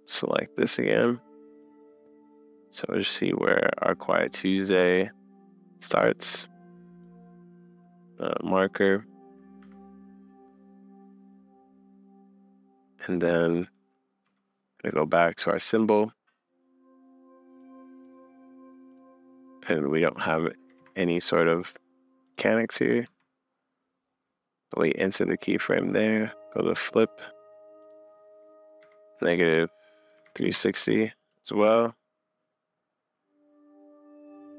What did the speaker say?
select this again. So we'll just see where our Quiet Tuesday starts. Marker. And then we go back to our symbol. And we don't have any sort of mechanics here. So we enter the keyframe there, go to flip, -360 as well.